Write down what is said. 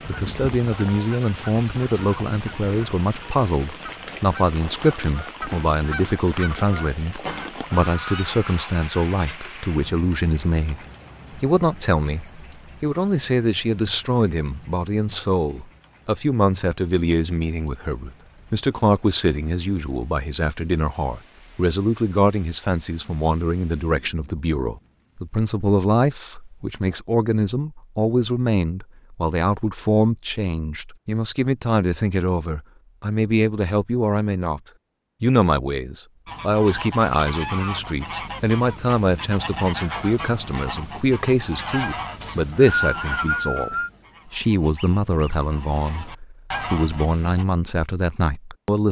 The custodian of the museum informed me that local antiquaries were much puzzled, not by the inscription, or by any difficulty in translating it, but as to the circumstance or rite to which allusion is made. He would not tell me. He would only say that she had destroyed him, body and soul. A few months after Villier's meeting with Herbert, Mr. Clark was sitting, as usual, by his after-dinner hearth, resolutely guarding his fancies from wandering in the direction of the bureau. The principle of life, which makes organism, always remained, while the outward form changed. "You must give me time to think it over. I may be able to help you, or I may not. You know my ways. I always keep my eyes open in the streets, and in my time I have chanced upon some queer customers and queer cases too. But this, I think, beats all." She was the mother of Helen Vaughan, who was born 9 months after that night.